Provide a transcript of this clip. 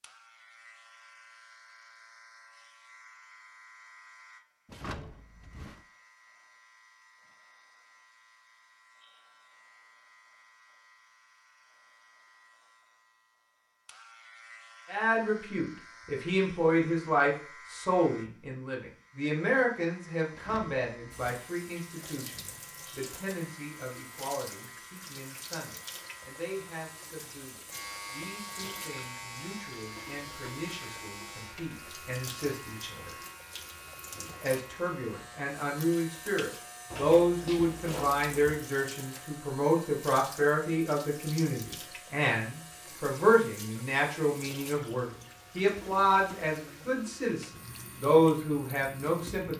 Bad repute if he employed his life solely in living. The Americans have combated by free institutions the tendency of equality to keep men sundered, and they have subdued it. These two things mutually and perniciously compete and assist each other. As turbulent and unruly spirits, those who would combine their exertions to promote the prosperity of the community and perverting the natural meaning of work. He applauds as good citizens those who have no sympathy